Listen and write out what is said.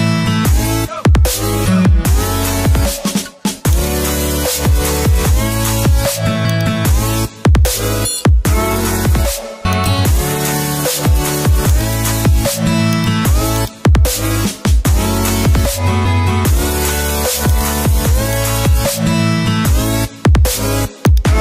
(no speech)